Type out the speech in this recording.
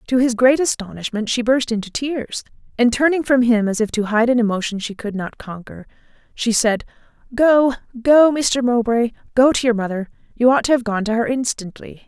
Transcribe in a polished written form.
To his great astonishment, she burst into tears, and turning from him as if to hide an emotion she could not conquer, she said, "Go, Mr. Mowbray, go to your mother. You ought to have gone to her instantly."